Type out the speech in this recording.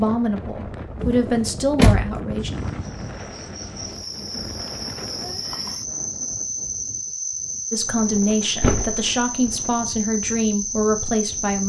abominable would have been still more outraging. This condemnation that the shocking spots in her dream were replaced by a